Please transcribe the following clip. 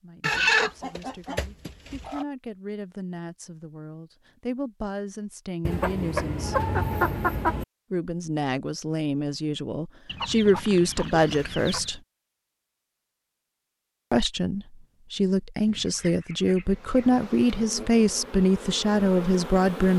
my dear, said Mr. Gray. You cannot get rid of the gnats of the world. They will buzz and sting and be a nuisance. Reuben's nag was lame as usual. She refused to budge at first. Question. She looked anxiously at the Jew, but could not read his face beneath the shadow of his broad-brimmed